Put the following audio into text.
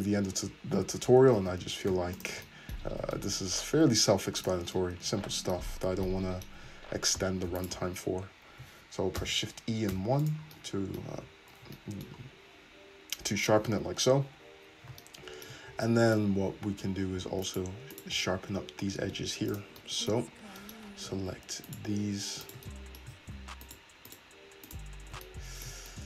the end of the tutorial, and I just feel like this is fairly self-explanatory, simple stuff that I don't want to extend the runtime for. So I'll press Shift E and 1 to sharpen it like so. And then what we can do is also sharpen up these edges here. So select these.